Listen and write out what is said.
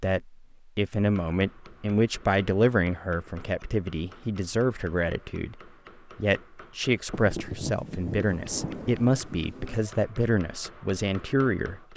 that if in a moment in which by delivering her from captivity he deserved her gratitude, yet she expressed herself in bitterness, it must be because that bitterness was anterior